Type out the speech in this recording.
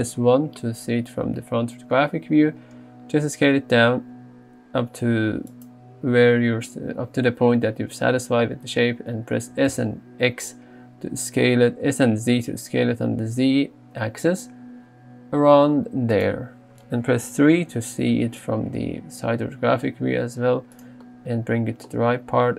S1 to see it from the front photographic view. Just scale it down up to the point that you're satisfied with the shape, and press S and X to scale it, S and Z to scale it on the Z axis around there, and press 3 to see it from the side photographic view as well, and bring it to the right part